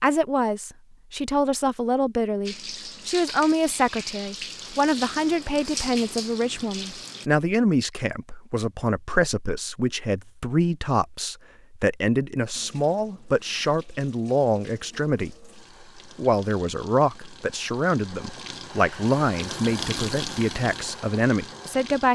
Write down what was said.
As it was, she told herself a little bitterly, she was only a secretary, one of the 100 paid dependents of a rich woman. Now the enemy's camp was upon a precipice which had 3 tops that ended in a small but sharp and long extremity, while there was a rock that surrounded them, like lines made to prevent the attacks of an enemy. Said goodbye.